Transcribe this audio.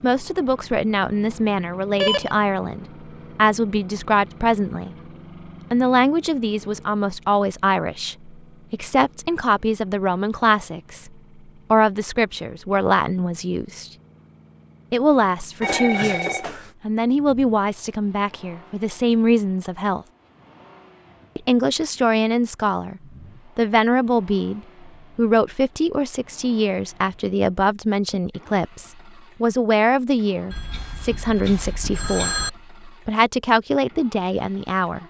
Most of the books written out in this manner related to Ireland, as will be described presently, and the language of these was almost always Irish, except in copies of the Roman classics or of the Scriptures where Latin was used. It will last for 2 years, and then he will be wise to come back here for the same reasons of health. The English historian and scholar, the Venerable Bede, who wrote 50 or 60 years after the above-mentioned eclipse, was aware of the year 664, but had to calculate the day and the hour.